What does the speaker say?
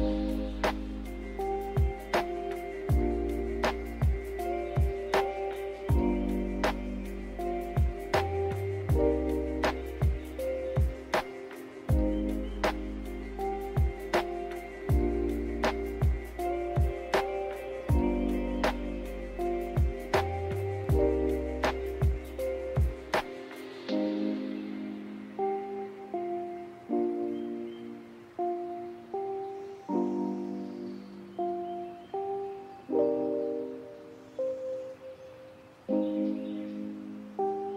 (no speech)